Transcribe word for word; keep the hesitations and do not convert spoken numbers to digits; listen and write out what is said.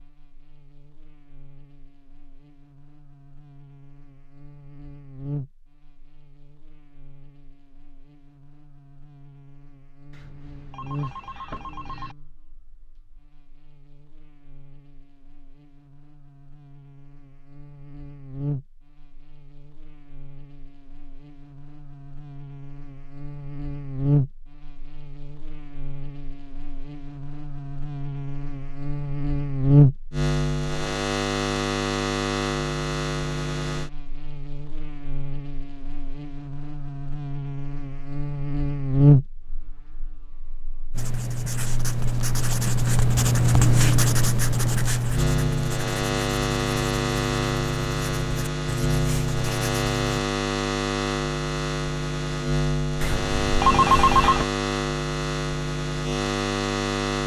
(no speech)